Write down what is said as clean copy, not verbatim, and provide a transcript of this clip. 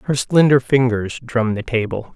Her slender fingers drummed the table.